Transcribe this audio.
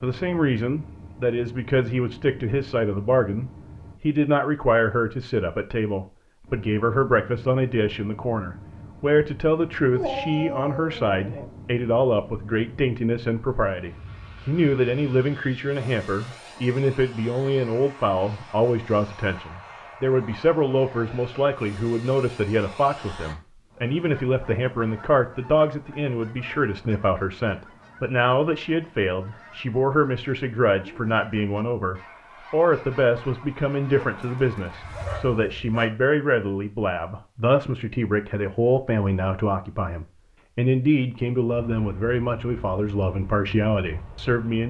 For the same reason, that is, because he would stick to his side of the bargain, he did not require her to sit up at table, but gave her breakfast on a dish in the corner, where, to tell the truth, she, on her side, ate it all up with great daintiness and propriety. He knew that any living creature in a hamper, even if it be only an old fowl, always draws attention. There would be several loafers, most likely, who would notice that he had a fox with him, and even if he left the hamper in the cart, the dogs at the inn would be sure to sniff out her scent. But now that she had failed, she bore her mistress a grudge for not being won over, or at the best was become indifferent to the business, so that she might very readily blab. Thus Mr. Tebrick had a whole family now to occupy him, and indeed came to love them with very much of a father's love and partiality. Served me